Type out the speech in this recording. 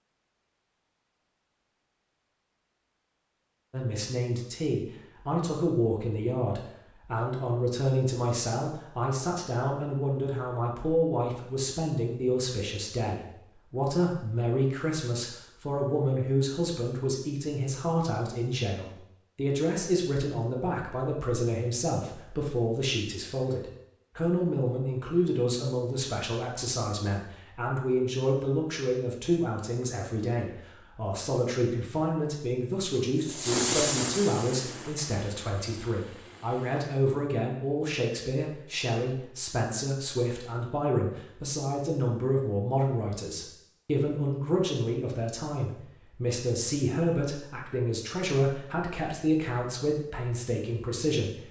Misnamed tea, I took a walk in the yard, and on returning to my cell I sat down and wondered how my poor wife was spending the auspicious day. What a merry Christmas for a woman whose husband was eating his heart out in gaol. The address is written on the back by the prisoner himself before the sheet is folded. Colonel Milman included us among the special exercise men, and we enjoyed the luxury of 2 outings every day, our solitary confinement being thus reduced to 22 hours instead of 23. I read over again all Shakespeare, Shelley, Spenser, Swift, and Byron, besides a number of more modern writers, given ungrudgingly of their time. Mr. C. Herbert, acting as treasurer, had kept the accounts with painstaking precision,